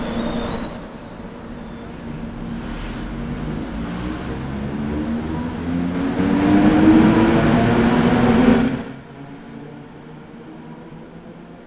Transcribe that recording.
(no speech)